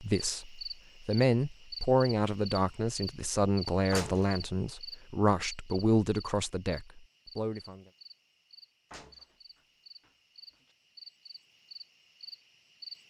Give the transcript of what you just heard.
this. The men, pouring out of the darkness into the sudden glare of the lanterns, rushed, bewildered, across the deck.